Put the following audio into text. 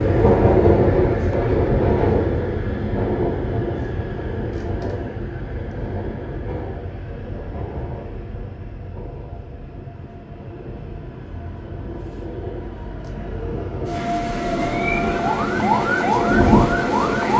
(no speech)